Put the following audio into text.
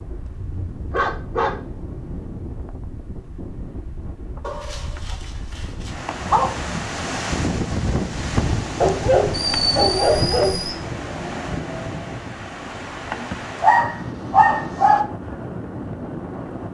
(no speech)